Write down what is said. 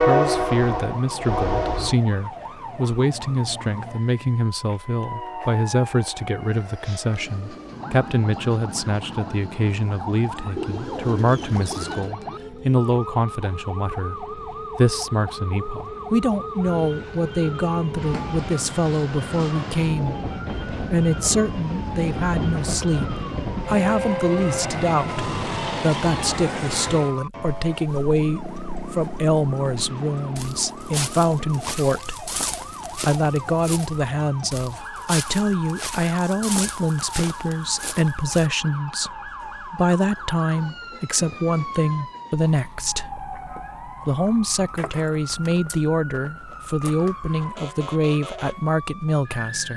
Pearls feared that Mr. Gold, Sr., was wasting his strength and making himself ill by his efforts to get rid of the concession. Captain Mitchell had snatched at the occasion of leave-taking to remark to Mrs. Gold, in a low, confidential mutter, "This marks an epoch. We don't know what they've gone through with this fellow before we came, and it's certain they've had no sleep. I haven't the least doubt that stick was stolen or taken away from Elmore's rooms in Fountain Court, and that it got into the hands of... I tell you, I had all Maitland's papers and possessions by that time, except one thing for the next. The Home Secretaries made the order for the opening of the grave at Market Milcaster.